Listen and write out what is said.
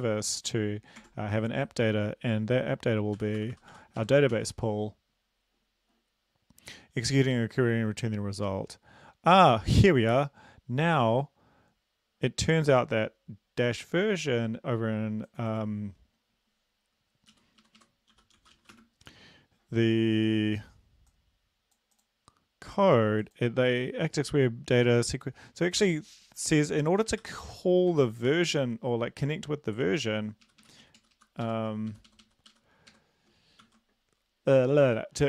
service to have an app data, and that app data will be our database pool. Executing a query and returning the result. Here we are. Now it turns out that dash version over in the code, the ActiveX data sequence. So it actually says in order to call the version or like connect with the version, to